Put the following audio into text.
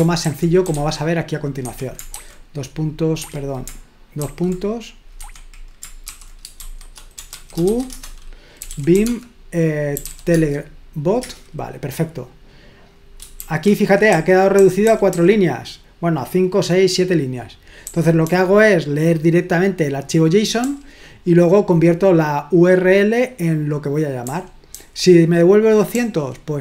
más sencillo, como vas a ver aquí a continuación. 2 puntos, perdón, 2 puntos, Q, Beam, Telebot, vale, perfecto. Aquí fíjate, ha quedado reducido a 4 líneas, bueno, a 5, 6, 7 líneas. Entonces lo que hago es leer directamente el archivo JSON y luego convierto la URL en lo que voy a llamar. Si me devuelve 200, pues